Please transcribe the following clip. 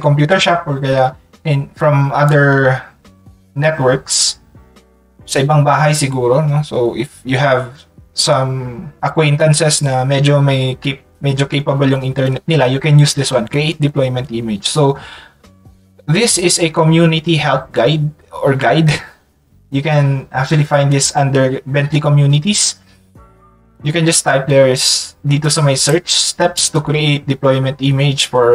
computer shop or kaya from other networks sa ibang bahay siguro, no? So if you have some acquaintances na medyo capable yung internet nila, you can use this one, create deployment image. So this is a community help guide or guide. You can actually find this under Bentley Communities. You can just type there is dito sa may search steps to create deployment image for